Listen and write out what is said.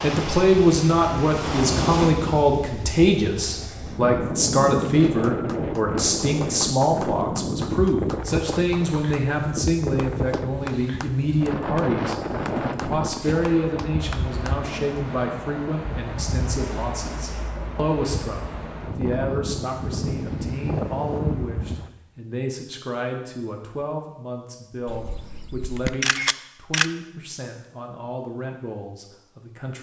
that the plague was not what is commonly called contagious, like scarlet fever or extinct smallpox, was proved. Such things, when they happen singly, affect only the immediate parties. The prosperity of the nation was now shaken by frequent and extensive losses. A blow was struck. The aristocracy obtained all they wished, and they subscribed to a 12-months bill which levied 20% on all the rent rolls of the country.